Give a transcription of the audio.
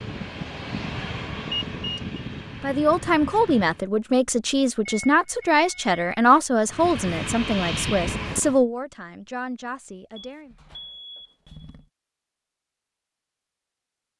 By the old-time Colby method, which makes a cheese which is not so dry as cheddar and also has holes in it, something like Swiss. Civil War time, John Jassy, a dairyman.